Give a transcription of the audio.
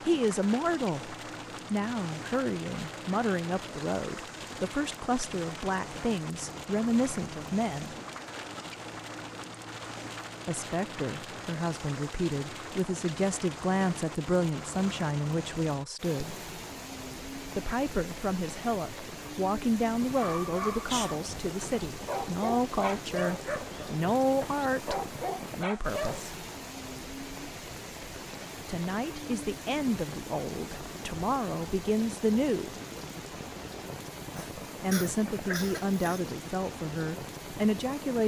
He is immortal! Now, hurrying, muttering up the road, the first cluster of black things, reminiscent of men. A spectre, her husband repeated, with a suggestive glance at the brilliant sunshine in which we all stood. The piper from his hillock, walking down the road over the cobbles to the city. No culture, no art, no purpose. Tonight is the end of the old. Tomorrow begins the new. And the sympathy he undoubtedly felt for her, an ejaculation